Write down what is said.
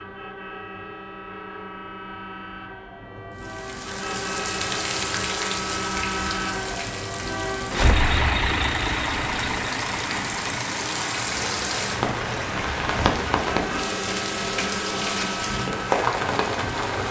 (no speech)